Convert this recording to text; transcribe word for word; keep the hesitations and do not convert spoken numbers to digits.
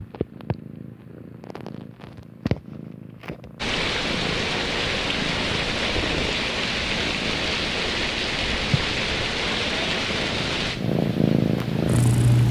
(no speech)